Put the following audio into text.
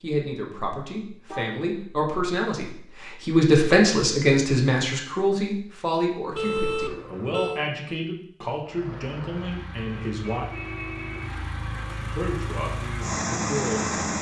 He had neither property, family, nor personality. He was defenseless against his master's cruelty, folly, or cupidity. A well-educated, cultured gentleman and his wife. Very